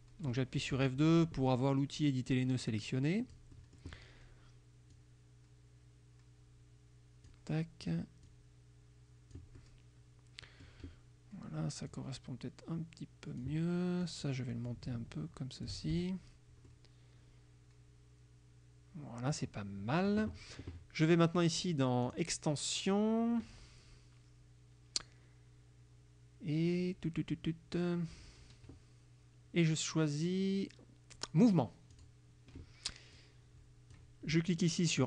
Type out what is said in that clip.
Donc j'appuie sur F2 pour avoir l'outil éditer les nœuds sélectionné. Tac. Voilà, ça correspond peut-être un petit peu mieux. Ça, je vais le monter un peu comme ceci. Voilà, c'est pas mal. Je vais maintenant ici dans extension. Et je choisis mouvement. Je clique ici sur